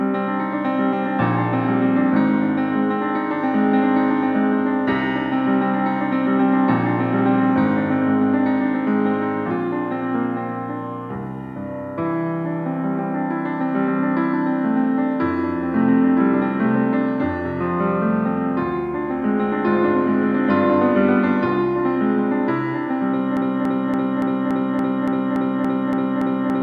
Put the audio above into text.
(no speech)